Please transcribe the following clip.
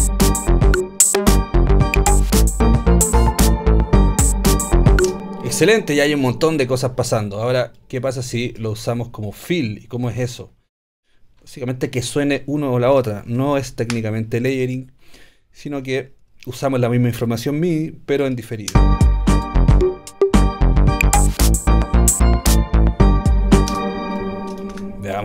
Excelente, ya hay un montón de cosas pasando. Ahora, ¿qué pasa si lo usamos como fill? ¿Y cómo es eso? Básicamente que suene uno o la otra. No es técnicamente layering, sino que usamos la misma información MIDI, pero en diferido.